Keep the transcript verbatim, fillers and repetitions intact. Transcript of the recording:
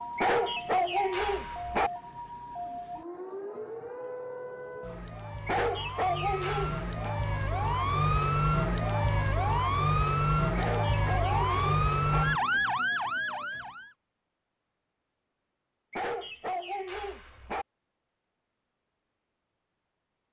(no speech)